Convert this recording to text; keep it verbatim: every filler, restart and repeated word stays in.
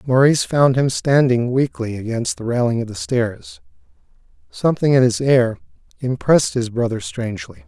Maurice found him standing weakly against the railing of the stairs. Something in his air impressed his brother strangely.